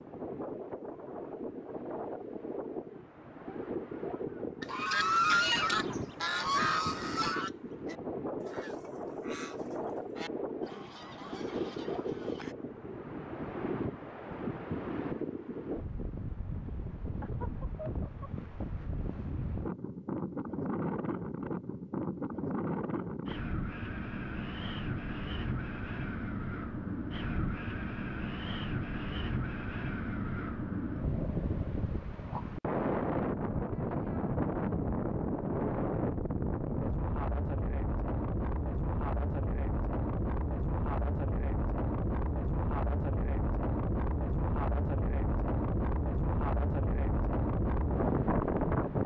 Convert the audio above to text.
(no speech)